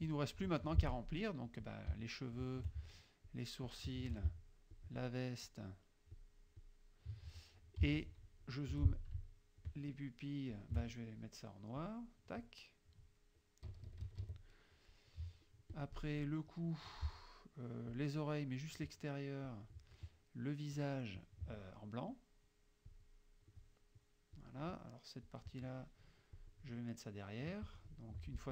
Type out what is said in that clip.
Il ne nous reste plus maintenant qu'à remplir. Donc les cheveux, les sourcils, la veste. Et je zoome les pupilles. Je vais mettre ça en noir. Tac. Après le cou, les oreilles, mais juste l'extérieur. Le visage en blanc. Voilà. Alors cette partie-là, je vais mettre ça derrière. Donc une fois